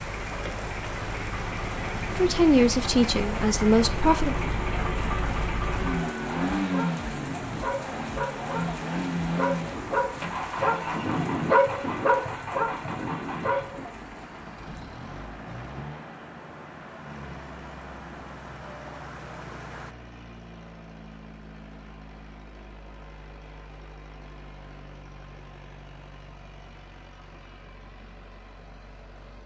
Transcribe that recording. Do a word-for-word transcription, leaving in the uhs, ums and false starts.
After ten years of teaching as the most profitable